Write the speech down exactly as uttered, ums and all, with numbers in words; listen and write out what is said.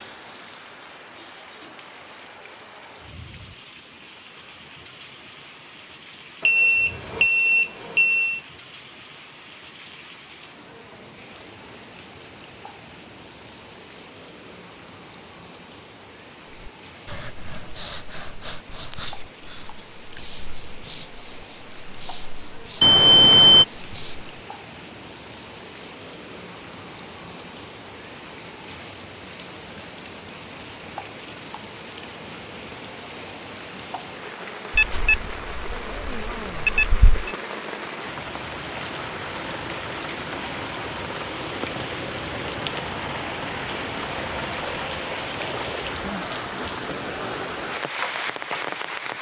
(no speech)